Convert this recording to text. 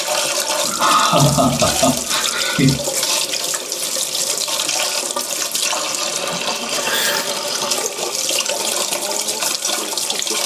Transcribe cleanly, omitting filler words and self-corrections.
(no speech)